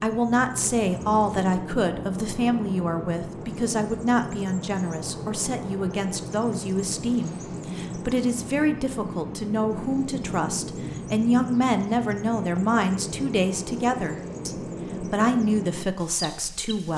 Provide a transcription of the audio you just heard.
I will not say all that I could of the family you are with, because I would not be ungenerous or set you against those you esteem. But it is very difficult to know whom to trust, and young men never know their minds 2 days together. But I knew the fickle sex too well.